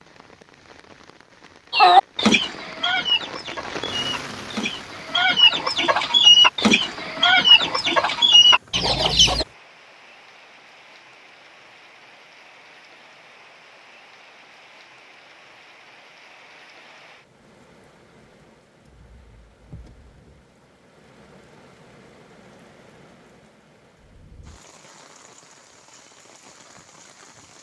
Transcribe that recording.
(no speech)